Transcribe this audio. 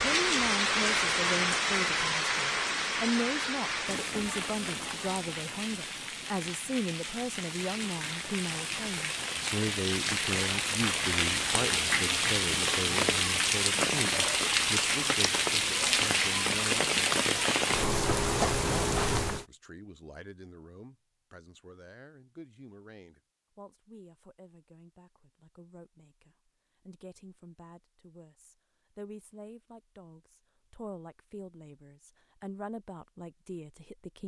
Many a man curses the rain that falls upon his head, and knows not that it brings abundance to drive away hunger, as is seen in the person of a young man whom I will tell you. So they became usually frightened for the terror that they were in a sort of pain, which the Christmas tree was lighted in the room, presents were there, and good humor reigned. Whilst we are forever going backward like a rope-maker, and getting from bad to worse, though we slave like dogs, toil like field labourers, and run about like deer to hit the king.